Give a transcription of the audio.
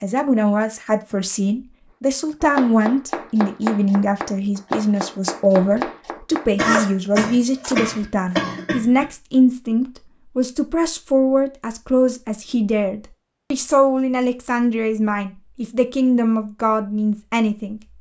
As Abu Nawas had foreseen, the Sultan went, in the evening after his business was over, to pay his usual visit to the Sultana. His next instinct was to press forward as close as he dared. "My soul in Alexandria is mine, if the kingdom of God means anything,"